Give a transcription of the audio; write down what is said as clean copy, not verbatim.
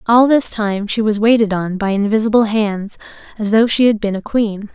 All this time she was waited on by invisible hands, as though she had been a queen.